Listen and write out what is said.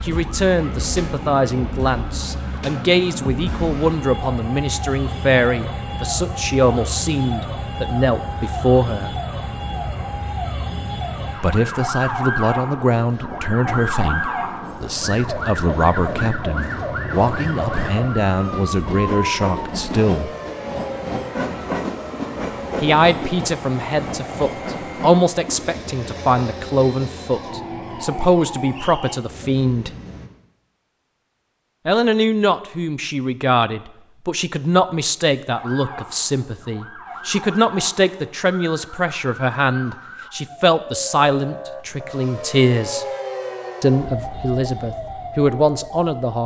He returned the sympathizing glance, and gazed with equal wonder upon the ministering fairy, for such she almost seemed, that knelt before her. But if the sight of the blood on the ground turned her faint, the sight of the robber captain walking up and down was a greater shock still. He eyed Peter from head to foot, almost expecting to find the cloven foot, supposed to be proper to the fiend. Elinor knew not whom she regarded, but she could not mistake that look of sympathy. She could not mistake the tremulous pressure of her hand. She felt the silent, trickling tears of Elizabeth, who had once honoured the